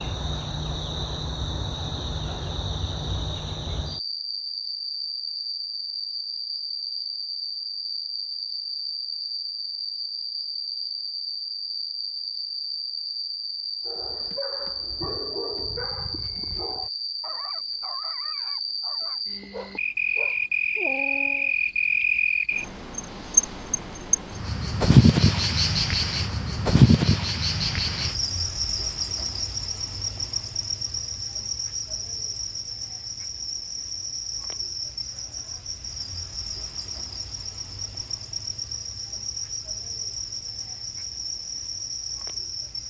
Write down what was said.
(no speech)